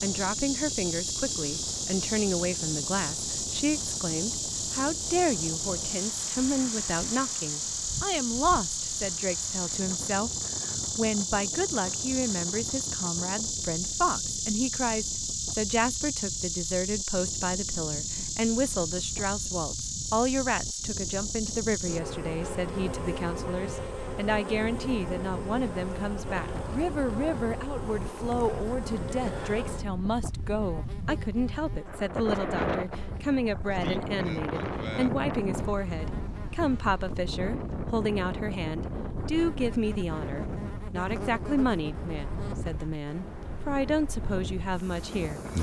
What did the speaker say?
and dropping her fingers quickly and turning away from the glass, she exclaimed, "How dare you, Hortense, come in without knocking?" "I am lost," said Drakestail to himself, when by good luck he remembers his comrade, friend Fox, and he cries. So Jasper took the deserted post by the pillar and whistled the Strauss waltz. "All your rats took a jump into the river yesterday," said he to the counselors, "and I guarantee that not one of them comes back." "River, river, outward flow, or to death Drakestail must go." "I couldn't help it," said the little doctor, coming up red and animated, and wiping his forehead. "Come, Papa Fisher," holding out her hand, "do give me the honor." "Not exactly money, ma'am," said the man, "for I don't suppose you have much here."